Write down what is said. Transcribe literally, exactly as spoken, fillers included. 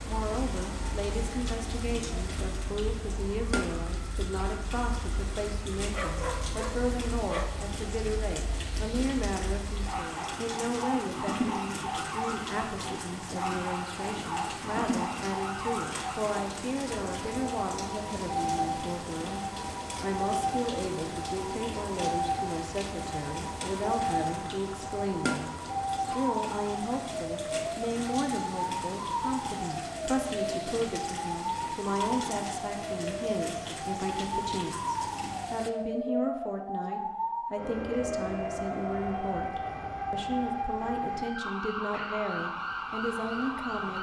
Moreover, latest investigations have proved that the Israelites could not have crossed at the place you mentioned, but further north at the Bitter Lake, a mere matter of detail, in no way affecting the extreme appositeness of your illustration, rather adding to it, for I fear there are bitter waters ahead of you, my poor girl. I must feel able to dictate my letters to my secretary without having to explain them. Still, I am hopeful, nay, more than hopeful, confident. Trust me to prove it to him, to my own satisfaction and his, if I get the chance. Having been here a fortnight, I think it is time I sent you a report. The expression of polite attention did not vary, and his only comment